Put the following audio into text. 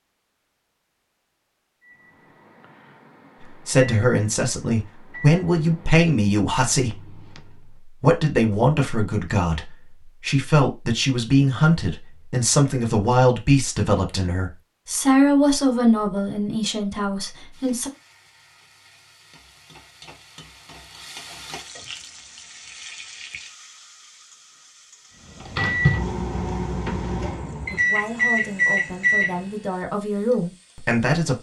said to her incessantly, "When will you pay me, you hussy?" What did they want of her, good God? She felt that she was being hunted, and something of the wild beast developed in her. Sarah was of a noble and ancient house, and while holding open for them the door of your room. And that is a